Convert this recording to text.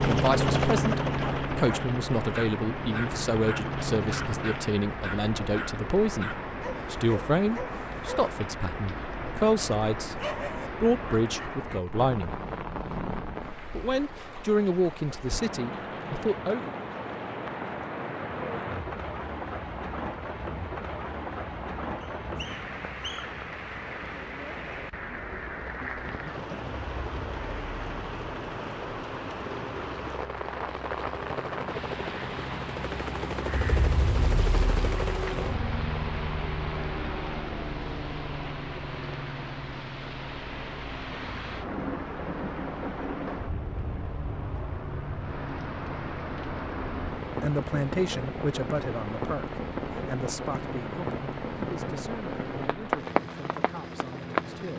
Advice was present. The coachman was not available even for so urgent service as the obtaining of an antidote to the poison. Steel frame, Stotford's pattern, curl sides, broad bridge with gold lining. But when, during a walk into the city, I thought over and the plantation which abutted on the park, and the spot being open, it was discerned that the winter from the copse on the next hill